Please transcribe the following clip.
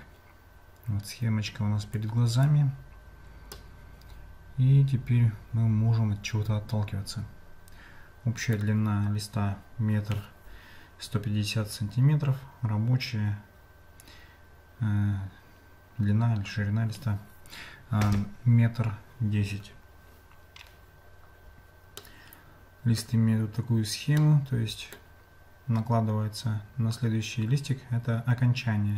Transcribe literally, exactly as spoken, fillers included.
Вот схемочка у нас перед глазами. И теперь мы можем от чего-то отталкиваться. Общая длина листа метр сто пятьдесят сантиметров. Рабочая э, длина или ширина листа э, метр десять. Лист имеет вот такую схему, то есть накладывается на следующий листик. Это окончание